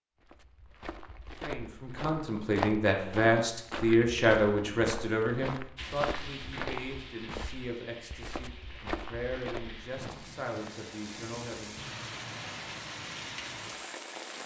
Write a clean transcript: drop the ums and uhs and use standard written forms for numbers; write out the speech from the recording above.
refrained from contemplating that vast, clear shadow which rested over him. Thoughtfully he bathed in a sea of ecstasy and prayer in the majestic silence of the eternal heavens.